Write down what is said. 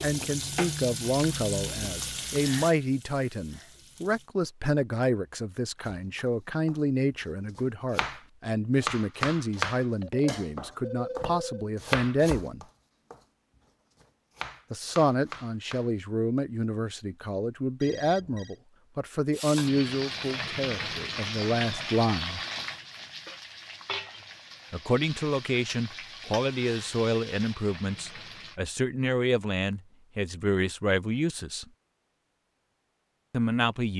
and can speak of Longfellow as a mighty Titan. Reckless panegyrics of this kind show a kindly nature and a good heart, and Mr. Mackenzie's Highland Daydreams could not possibly offend anyone. The sonnet on Shelley's room at University College would be admirable, but for the unmusical character of the last line. According to location, quality of the soil, and improvements, a certain area of land has various rival uses. The monopoly